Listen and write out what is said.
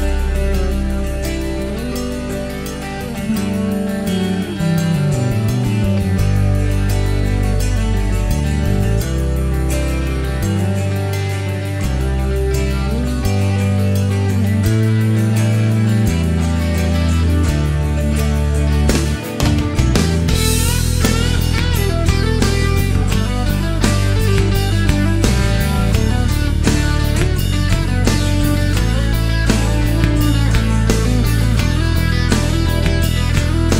(no speech)